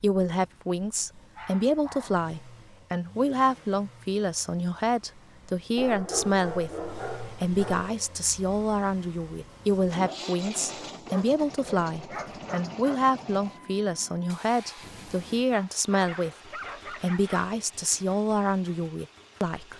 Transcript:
You will have wings and be able to fly, and will have long feelers on your head to hear and to smell with, and big eyes to see all around you with. You will have wings and be able to fly, and will have long feelers on your head to hear and to smell with, and big eyes to see all around you with, like